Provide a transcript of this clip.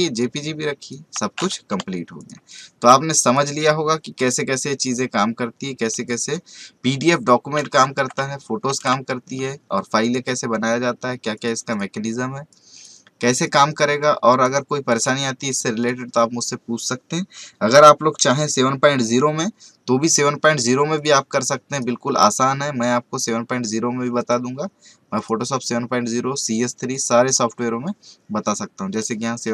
JPG भी रखी, सब कुछ कंप्लीट हो गया। तो आपने समझ लिया होगा कि कैसे कैसे चीज़ें काम करती है, कैसे कैसे PDF डॉक्यूमेंट काम करता है, फोटोज काम करती है, और फाइलें कैसे बनाया जाता है, क्या क्या इसका मैकेनिज्म है, कैसे काम करेगा। और अगर कोई परेशानी आती है इससे रिलेटेड तो आप मुझसे पूछ सकते हैं। अगर आप लोग चाहें 7.0 में तो भी 7.0 में भी आप कर सकते हैं, बिल्कुल आसान है। मैं आपको 7.0 में भी बता दूंगा। मैं फोटोशॉप 7.0 CS3 सारे सॉफ्टवेयरों में बता सकता हूँ। जैसे कि यहाँ